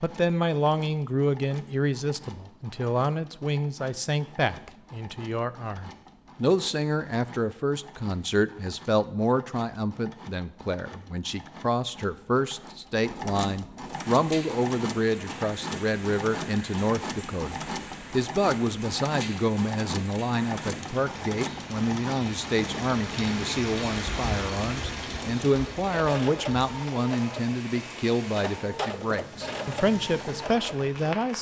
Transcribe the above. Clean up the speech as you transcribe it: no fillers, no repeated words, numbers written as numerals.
But then my longing grew again irresistible, until on its wings I sank back into your arms. No singer after a first concert has felt more triumphant than Claire when she crossed her first state line, rumbled over the bridge across the Red River into North Dakota. His bug was beside the Gomez in the lineup at the park gate when the United States Army came to seal one's firearms and to inquire on which mountain one intended to be killed by defective brakes. In friendship especially, that I